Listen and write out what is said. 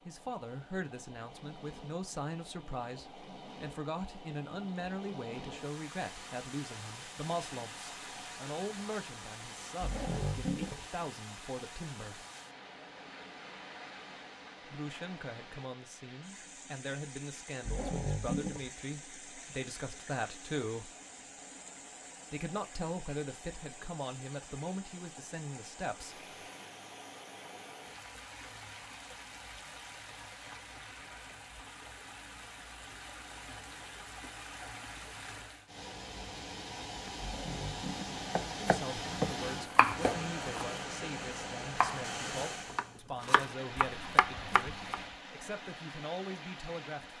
His father heard this announcement with no sign of surprise, and forgot in an unmannerly way to show regret at losing him. The Muslims, an old merchant and his son, give 8,000 for the timber. Grushenka had come on the scene, and there had been the scandals with his brother Dmitri. They discussed that, too. They could not tell whether the fit had come on him at the moment he was descending the steps, except that you can always be telegraphed